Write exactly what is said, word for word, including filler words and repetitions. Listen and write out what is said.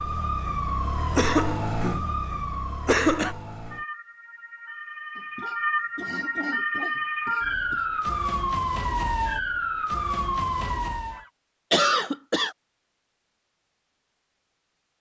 (no speech)